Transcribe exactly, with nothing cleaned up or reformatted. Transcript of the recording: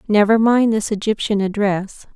Never mind this Egyptian address.